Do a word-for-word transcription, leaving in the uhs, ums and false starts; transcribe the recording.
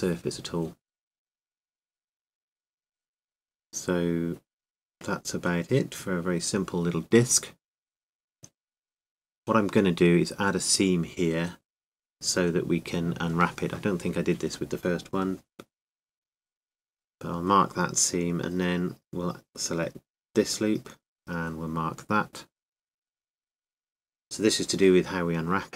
surface at all. So that's about it for a very simple little disc. What I'm going to do is add a seam here so that we can unwrap it. I don't think I did this with the first one, but I'll mark that seam, and then we'll select this loop and we'll mark that. So this is to do with how we unwrap